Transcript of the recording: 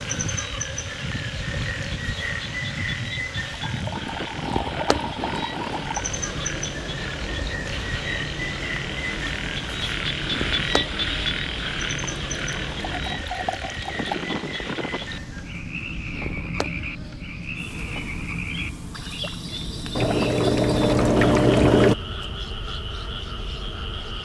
(no speech)